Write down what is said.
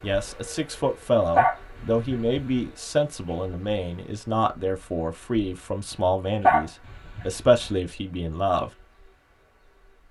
Yes, a 6-foot fellow, though he may be sensible in the main, is not therefore free from small vanities, especially if he be in love.